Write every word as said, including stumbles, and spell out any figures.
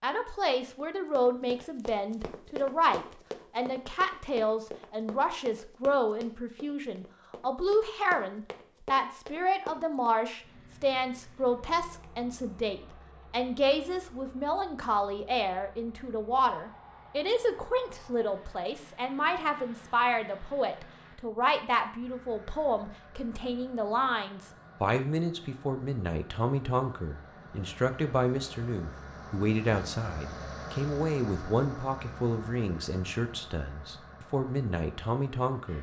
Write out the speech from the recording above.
At a place where the road makes a bend to the right, and the cattails and rushes grow in profusion, a blue heron, that spirit of the marsh, stands grotesque and sedate, and gazes with melancholy air into the water. It is a quaint little place, and might have inspired the poet to write that beautiful poem containing the lines: Five minutes before midnight, Tommy Tonker, instructed by Mister New, who waited outside, came away with one pocketful of rings and shirt studs. Before midnight, Tommy Tonker